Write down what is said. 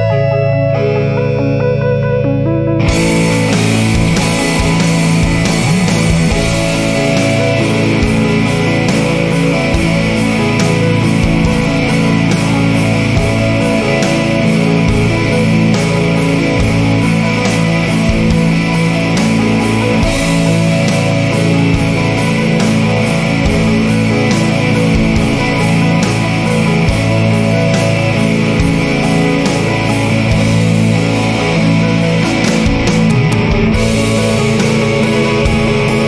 (no speech)